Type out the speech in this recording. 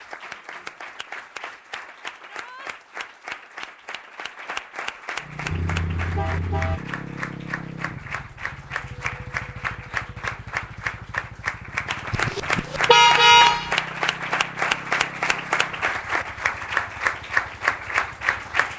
(no speech)